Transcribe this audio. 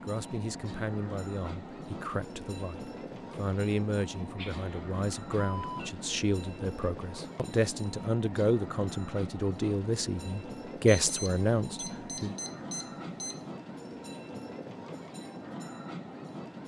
Grasping his companion by the arm, he crept to the right, finally emerging from behind a rise of ground which had shielded their progress. Not destined to undergo the contemplated ordeal this evening, guests were announced.